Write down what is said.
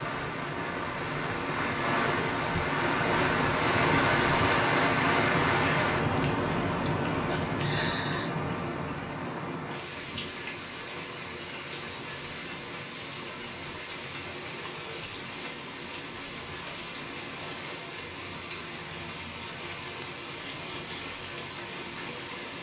(no speech)